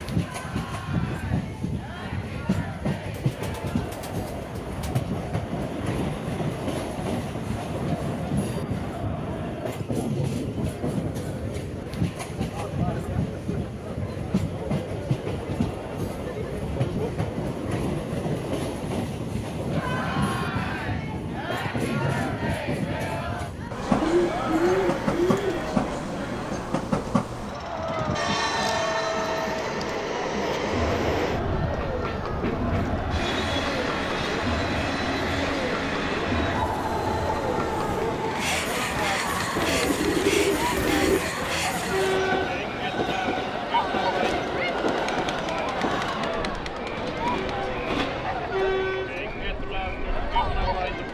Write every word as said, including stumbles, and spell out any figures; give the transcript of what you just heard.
(no speech)